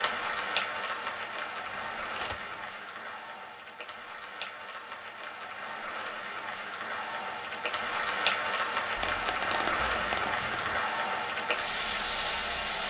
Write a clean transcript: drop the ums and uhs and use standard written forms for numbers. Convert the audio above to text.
(no speech)